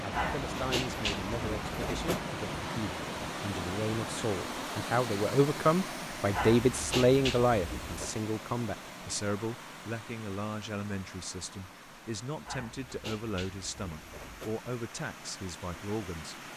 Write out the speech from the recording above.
Philistines made another expedition to defeat under the reign of Saul, and how they were overcome by David slaying Goliath in single combat. The cerebral, lacking a large alimentary system, is not tempted to overload his stomach or overtax his vital organs.